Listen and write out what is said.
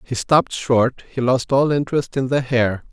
He stopped short. He lost all interest in the hare.